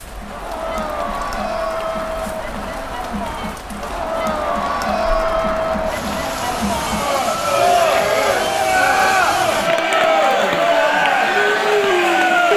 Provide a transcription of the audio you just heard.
(no speech)